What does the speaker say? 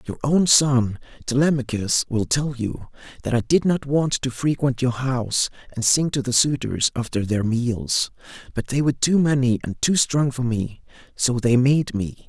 Your own son, Telemachus, will tell you that I did not want to frequent your house and sing to the suitors after their meals, but they were too many and too strong for me, so they made me.